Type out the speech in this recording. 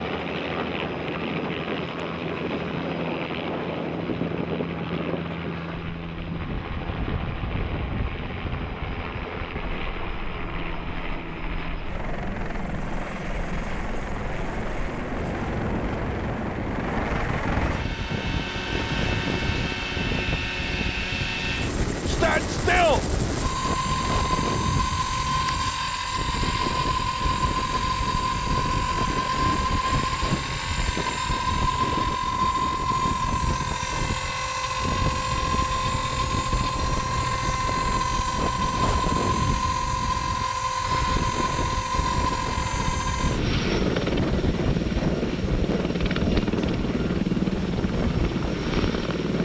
Stand still!